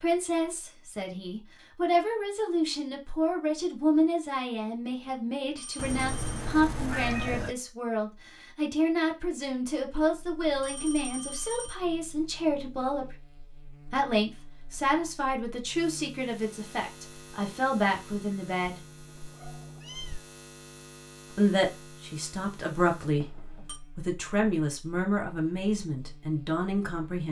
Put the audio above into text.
"Princess," said he, "whatever resolution a poor wretched woman as I am may have made to renounce the pomp and grandeur of this world, I dare not presume to oppose the will and commands of so pious and charitable a—" At length, satisfied with the true secret of its effect, I fell back within the bed. She stopped abruptly, with a tremulous murmur of amazement and dawning comprehension.